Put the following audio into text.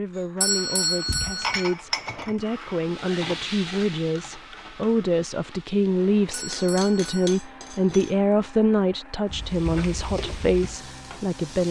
river running over its cascades and echoing under the two bridges. Odors of decaying leaves surrounded him, and the air of the night touched him on his hot face like a